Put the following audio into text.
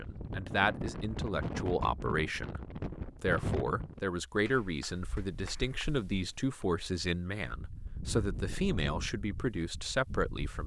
and that is intellectual operation. Therefore, there was greater reason for the distinction of these two forces in man, so that the female should be produced separately from